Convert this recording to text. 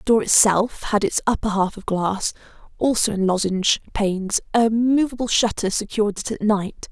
door itself had its upper half of glass, also in lozenge panes. A movable shutter secured it at night,